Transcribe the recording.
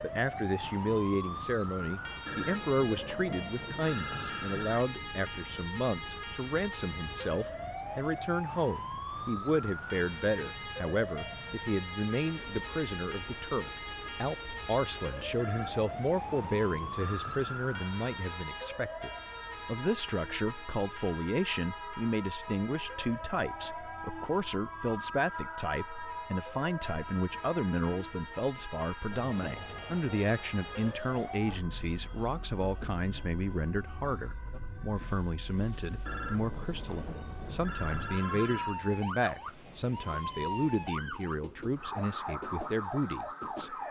But after this humiliating ceremony, the emperor was treated with kindness and allowed, after some months, to ransom himself and return home. He would have fared better, however, if he had remained the prisoner of the Turk. Alp Arslan showed himself more forbearing to his prisoner than might have been expected. Of this structure, called foliation, we may distinguish two types: a coarser feldspathic type, and a fine type in which other minerals than feldspar predominate. Under the action of internal agencies, rocks of all kinds may be rendered harder, more firmly cemented, and more crystalline. Sometimes the invaders were driven back, sometimes they eluded the imperial troops and escaped with their booty.